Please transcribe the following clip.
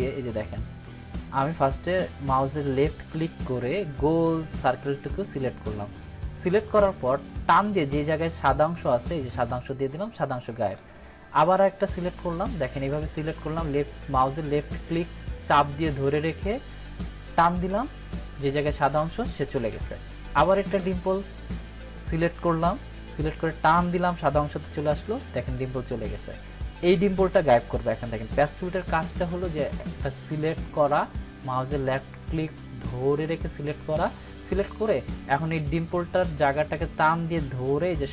এই যে দেখেন আমি ফার্স্টে মাউসের লেফট ক্লিক করে গোল সার্কেলটুকু সিলেক্ট করলাম। সিলেক্ট করার পর টান দিয়ে যে জায়গায় সাদা অংশ আছে এই যে সাদা অংশ দিয়ে দিলাম, সাদা অংশ গায়েব। আবার একটা সিলেক্ট করলাম, দেখেন এইভাবে সিলেক্ট করলাম, মাউসের লেফট ক্লিক চাপ দিয়ে ধরে রেখে টান দিলাম, যে জায়গায় সাদা অংশ সে চলে গেছে। আবার একটা ডিম্পল সিলেক্ট করলাম, সিলেক্ট করে টান দিলাম, সাদা অংশতে চলে আসলো, দেখেন ডিম্পল চলে গেছে। এই ডিম্পলটা গায়েব করবে। এখন দেখেন প্যাচ টুলটার কাজটা হলো যে একটা সিলেক্ট করা, মাউসের লেফট ক্লিক ধরে রেখে সিলেক্ট করা, সিলেক্ট করে এখন এই ডিম্পলটার জায়গাটাকে টান দিয়ে ধরে যে